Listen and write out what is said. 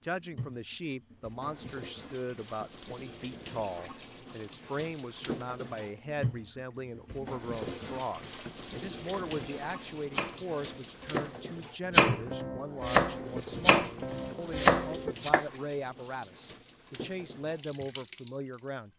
Judging from the sheep, the monster stood about 20 feet tall, and its frame was surmounted by a head resembling an overgrown frog. And this mortar was the actuating force which turned two generators, one large and one small, holding an ultraviolet ray apparatus. The chase led them over familiar ground.